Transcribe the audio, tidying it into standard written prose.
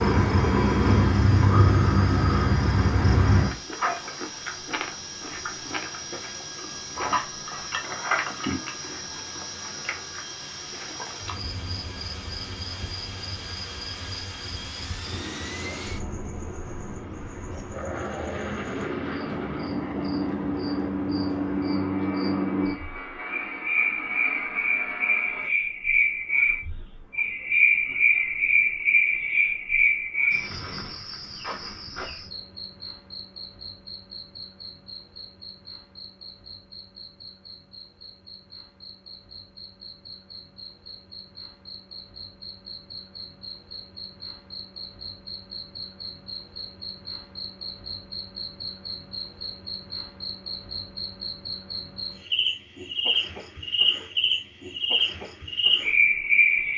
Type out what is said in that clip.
(no speech)